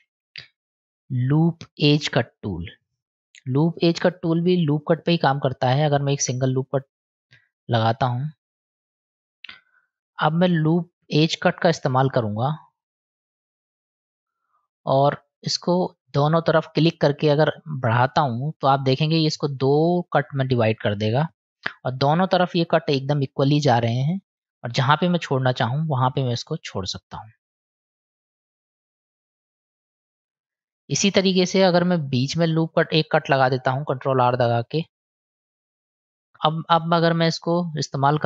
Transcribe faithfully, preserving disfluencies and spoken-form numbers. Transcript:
Loop as cut tool, loop as cut tool भी loop cut पे ही काम करता है। अगर मैं एक सिंगल लूप कट लगाता हूं, अब मैं लूप एज कट का इस्तेमाल करूंगा और इसको दोनों तरफ क्लिक करके अगर बढ़ाता हूं तो आप देखेंगे ये इसको दो कट में डिवाइड कर देगा और दोनों तरफ ये कट एकदम इक्वली जा रहे हैं और जहां पे मैं छोड़ना चाहूं वहां पे मैं इसको छोड़ सकता हूं। इसी तरीके से अगर मैं बीच में लूप कट एक कट लगा देता हूं कंट्रोल आर दबा के, अब अब अगर मैं इसको इस्तेमाल